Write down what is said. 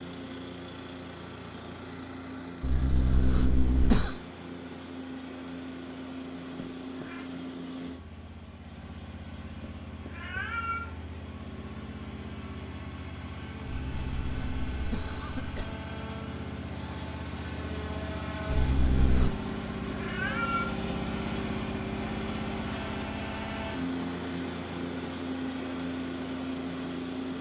(no speech)